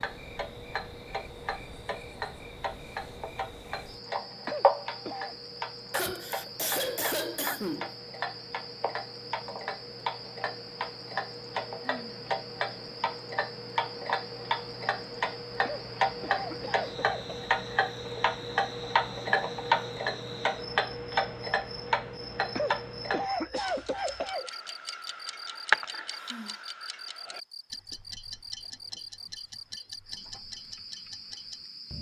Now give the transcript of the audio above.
(no speech)